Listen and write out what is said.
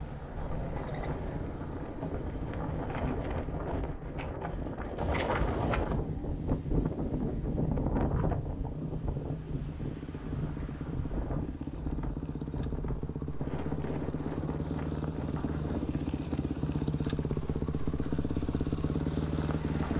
(no speech)